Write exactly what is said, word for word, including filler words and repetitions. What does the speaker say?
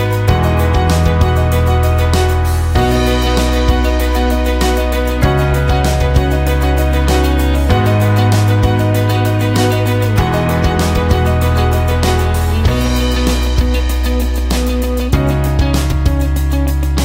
(no speech)